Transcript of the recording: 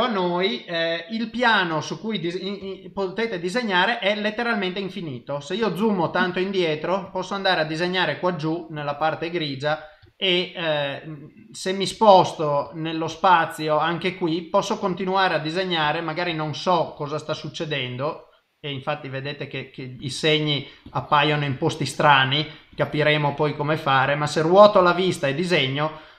a noi il piano su cui potete disegnare è letteralmente infinito. Se io zoomo tanto indietro posso andare a disegnare qua giù nella parte grigia e se mi sposto nello spazio anche qui posso continuare a disegnare, magari non so cosa sta succedendo e infatti vedete che i segni appaiono in posti strani, capiremo poi come fare, ma se ruoto la vista e disegno